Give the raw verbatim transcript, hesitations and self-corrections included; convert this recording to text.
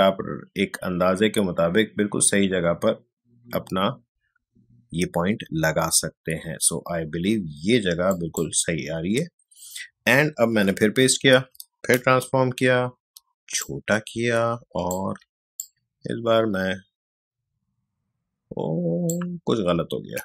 आप एक अंदाजे के मुताबिक बिल्कुल सही जगह पर अपना ये पॉइंट लगा सकते हैं। सो आई बिलीव ये जगह बिल्कुल सही आ रही है। एंड अब मैंने फिर पेस्ट किया, फिर ट्रांसफॉर्म किया, छोटा किया और इस बार मैं ओ कुछ गलत हो गया।